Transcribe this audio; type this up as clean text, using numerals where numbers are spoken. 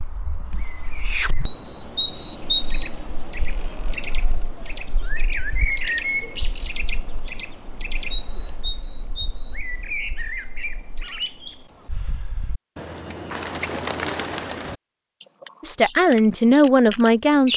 Mr. Allen to know one of my gowns